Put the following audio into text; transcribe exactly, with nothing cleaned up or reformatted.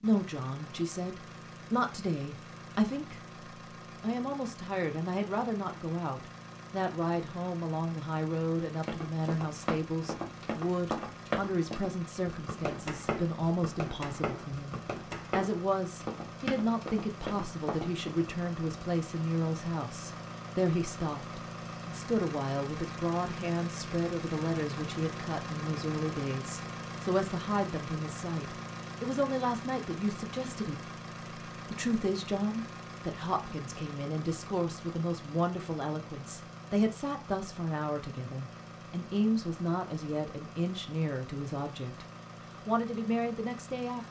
"No, John," she said. "Not today. I think I am almost tired, and I'd rather not go out. That ride home along the high road and up to the Manor House stables would, under his present circumstances, have been almost impossible to him. As it was, he did not think it possible that he should return to his place in the Earl's house. There he stopped, and stood a while with his broad hands spread over the letters which he had cut in those early days, so as to hide them from his sight. "It was only last night that you suggested it. The truth is, John, that Hopkins came in and discoursed with the most wonderful eloquence. They had sat thus for an hour together, and Eames was not as yet an inch nearer to his object. Wanted to be married the next day after.